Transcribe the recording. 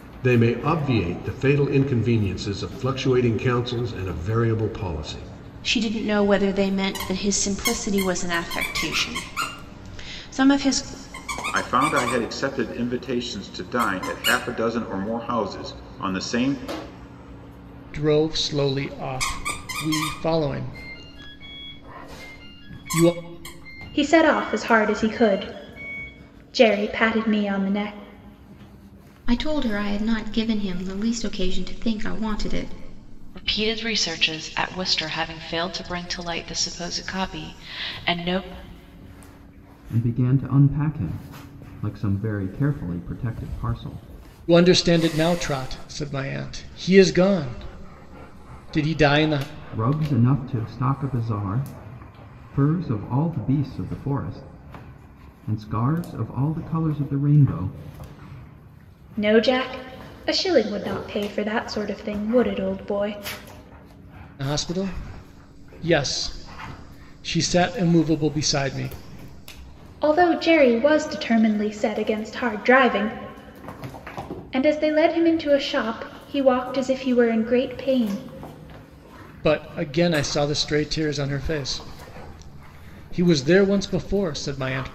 They may obviate the fatal inconveniences of fluctuating counsels and a variable policy. She didn't know whether they meant that his simplicity was an affectation. I found I had accepted invitations to dine at half a dozen or more houses on the same... Drove slowly off, we following. He set off as hard as he could. Jerry patted me on the neck. I told her I had not given him the least occasion to think I wanted it. Repeated researches at Worcester having failed to bring to light the supposed copy, and began to unpack him, like some very carefully protected parcel. You understand it now, Trot, said my aunt. He is gone. Did he die in the... Rugs enough to stock a bazaar, furs of all the beasts of the forest, and scars of all the colors of the rainbow. No, Jack. A shilling would not pay for that sort of thing, would it, old boy? The hospital? Yes. She sat immovable beside me. Although Jerry was determinedly set against hard driving, and as they led him into a shop, he walked as if he were in great pain. But again I saw the stray tears on her face. He was there once before, said my aunt